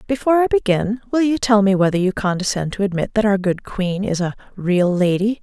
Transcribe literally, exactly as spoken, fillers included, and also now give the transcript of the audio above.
Before I begin, will you tell me whether you condescend to admit that our good queen is a real lady,